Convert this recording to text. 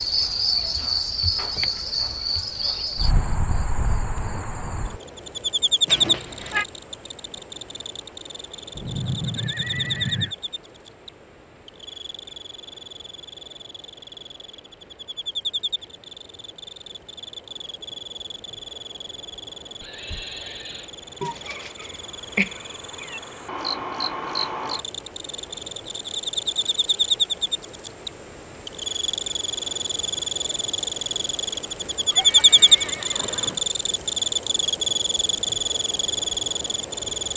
(no speech)